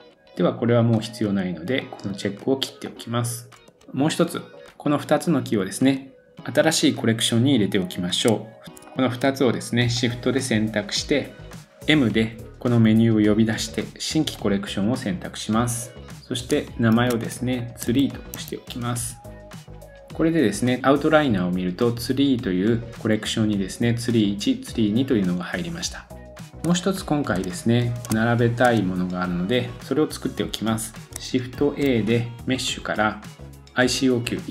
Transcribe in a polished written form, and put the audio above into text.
ではこれはもう必要ないので、このチェックを切っておきます。もう一つ、この2つのキーをですね、新しいコレクションに入れておきましょう。この2つをですね、シフトで選択して、M でこのメニューを呼び出して、新規コレクションを選択します。そして名前をですね、ツリーとしておきます。これでですね、アウトライナーを見ると、ツリーというコレクションにですね、ツリー1、ツリー2というのが入りました。もう一つ今回ですね、並べたいものがあるので、それを作っておきます。Shift A でメッシュから ICOQ